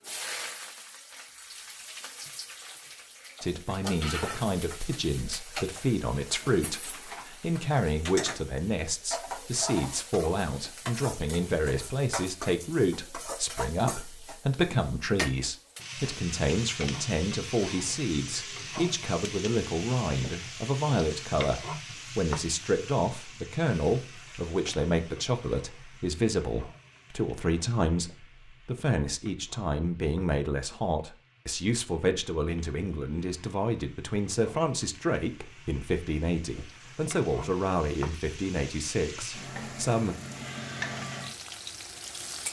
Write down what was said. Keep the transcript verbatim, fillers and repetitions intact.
by means of a kind of pigeons that feed on its fruit, in carrying which to their nests the seeds fall out and, dropping in various places, take root, spring up and become trees. It contains from ten to forty seeds, each covered with a little rind of a violet colour. When this is stripped off, the kernel, of which they make the chocolate, is visible, two or three times, the furnace each time being made less hot. This useful vegetable into England is divided between Sir Francis Drake in fifteen eighty and Sir Walter Raleigh in fifteen eighty-six. Some